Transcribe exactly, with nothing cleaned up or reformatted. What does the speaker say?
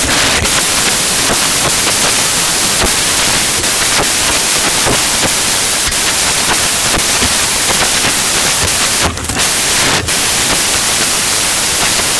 (no speech)